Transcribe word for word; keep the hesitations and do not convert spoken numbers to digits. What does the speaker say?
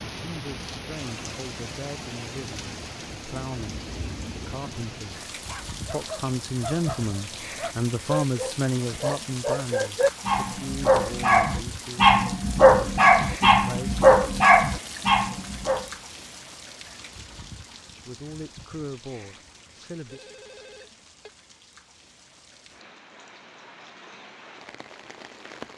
Seems it's strange to hold the dead in a river, clowning, carpenters, fox hunting gentlemen, and the farmers smelling of mutton brandy, the with all its crew aboard, still a bit.